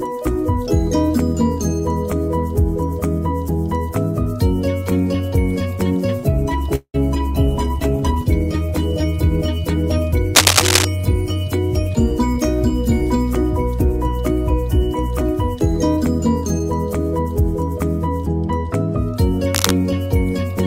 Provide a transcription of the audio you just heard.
(no speech)